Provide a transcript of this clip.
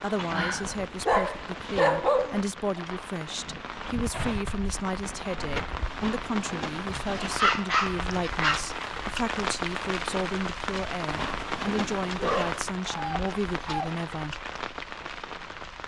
Otherwise, his head was perfectly clear, and his body refreshed. He was free from the slightest headache. On the contrary, he felt a certain degree of lightness, a faculty for absorbing the pure air, and enjoying the bright sunshine more vividly than ever.